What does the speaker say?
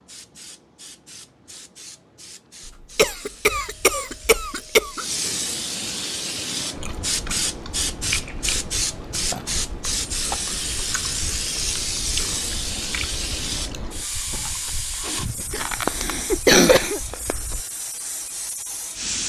(no speech)